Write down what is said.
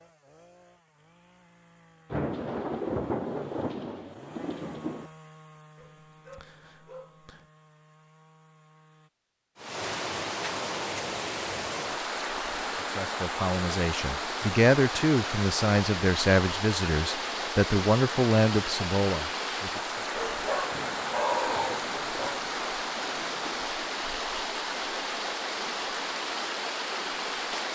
Colonization. To gather too from the signs of their savage visitors that the wonderful land of Cibola